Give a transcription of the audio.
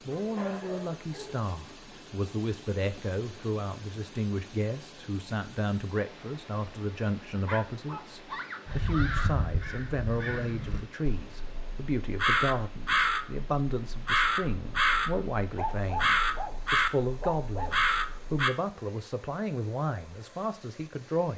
"Born under a lucky star," was the whispered echo throughout the distinguished guests who sat down to breakfast after the junction of opposites. The huge size and venerable age of the trees, the beauty of the gardens, the abundance of the springs, were widely famed. It was full of goblins, whom the butler was supplying with wine as fast as he could draw